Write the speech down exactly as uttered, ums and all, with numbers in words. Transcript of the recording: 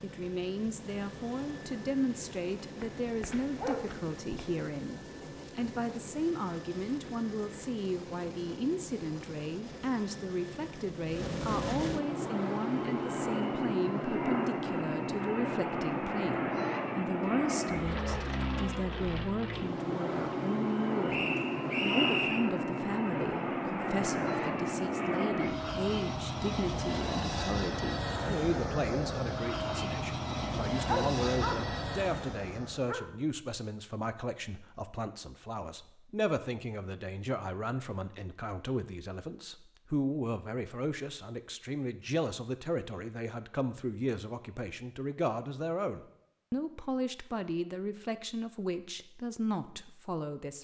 It remains, therefore, to demonstrate that there is no difficulty herein, and by the same argument one will see why the incident ray and the reflected ray are always in one and the same plane perpendicular to the reflecting plane. And the worst of it is that we're working toward our own ruin. You're the friend of the family, confessor of the deceased lady, age, dignity, and authority. Oh, the plains had a great fascination. I used to wander over them day after day in search of new specimens for my collection of plants and flowers, never thinking of the danger I ran from an encounter with these elephants, who were very ferocious and extremely jealous of the territory they had come through years of occupation to regard as their own. No polished body the reflection of which does not follow this